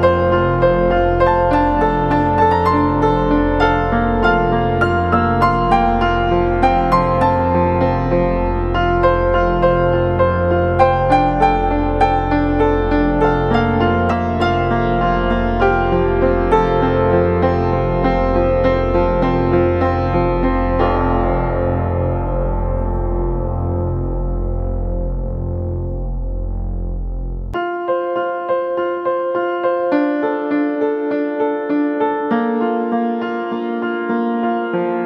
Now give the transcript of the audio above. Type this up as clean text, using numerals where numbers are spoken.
(no speech)